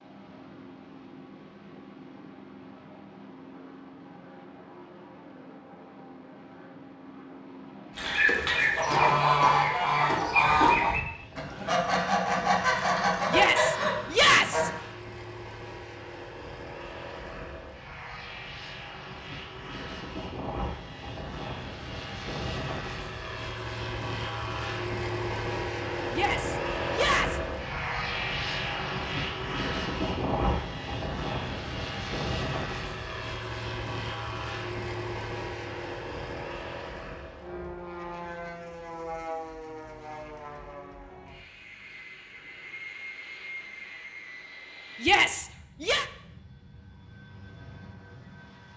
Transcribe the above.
Yes! Yes! Yes! Yes! Yes! Yeah!